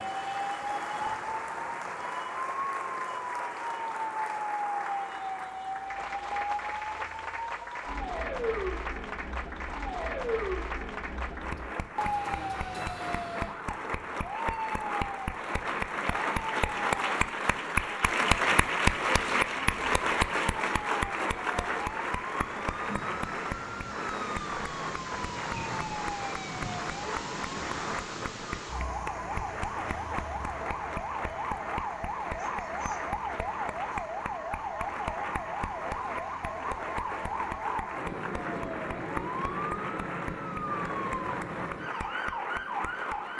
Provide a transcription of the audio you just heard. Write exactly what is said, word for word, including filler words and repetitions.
(no speech)